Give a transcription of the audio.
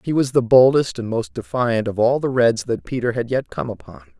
He was the boldest and most defiant of all the Reds that Peter had yet come upon.